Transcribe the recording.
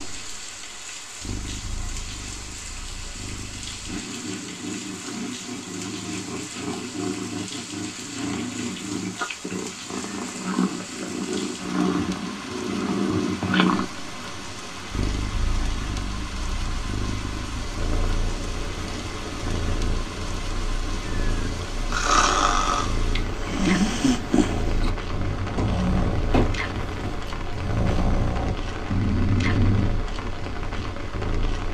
(no speech)